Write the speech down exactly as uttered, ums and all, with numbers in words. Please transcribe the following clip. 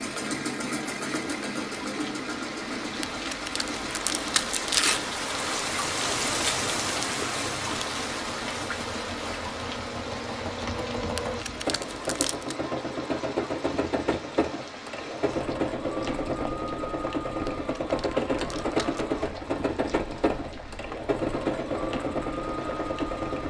(no speech)